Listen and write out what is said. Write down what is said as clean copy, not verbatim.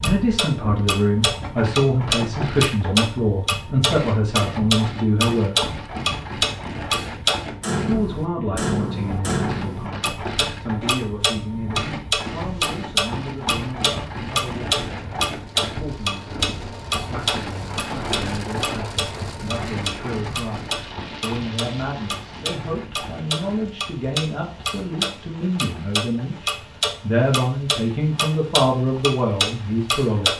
In a distant part of the room, I saw her place some cushions on the floor and settle herself on them to do her work. There was wildlife watching in the natural park. Some deer were feeding in it, while on the also under the room above, walking themselves, muttering shrill cries, showing their madness. They hoped by knowledge to gain absolute dominion over nature, thereby taking from the Father of the world his prerogative.